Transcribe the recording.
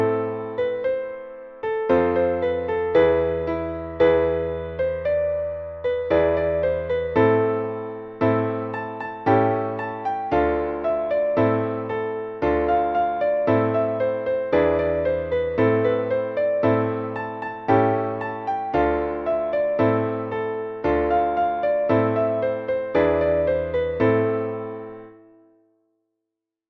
(no speech)